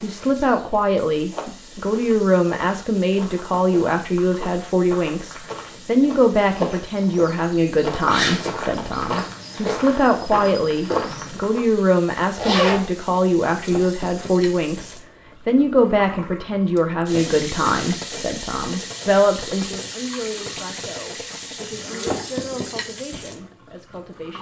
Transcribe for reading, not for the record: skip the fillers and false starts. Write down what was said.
You slip out quietly, go to your room, ask a maid to call you after you have had 40 winks. Then you go back and pretend you are having a good time, said Tom. You slip out quietly, go to your room, ask a maid to call you after you have had 40 winks. Then you go back and pretend you are having a good time, said Tom. Developed into an undulating plateau, which is used as general cultivation, as cultivation